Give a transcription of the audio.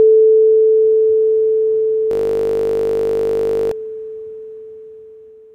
(no speech)